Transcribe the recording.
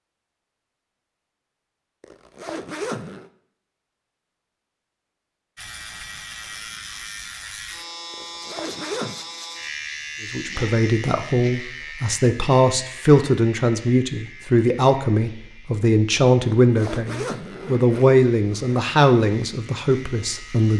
Which pervaded that hall, as they passed, filtered and transmuted through the alchemy of the enchanted window pane, were the wailings and the howlings of the hopeless and the